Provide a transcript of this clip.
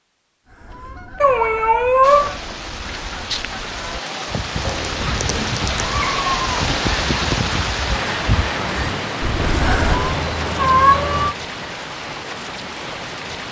(no speech)